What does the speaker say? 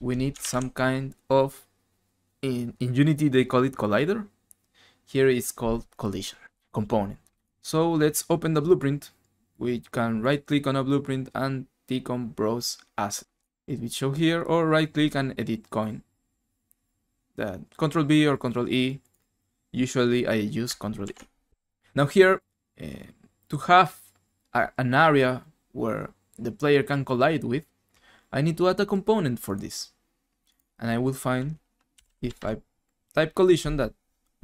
we need some kind of, in Unity they call it collider. Here it's called collision component. So let's open the blueprint. We can right click on a blueprint and click on browse asset. It will show here, or right click and edit coin. The Ctrl V or Ctrl E. Usually I use Ctrl E. Now here, to have an area where the player can collide with, I need to add a component for this. And I will find, if I type collision, that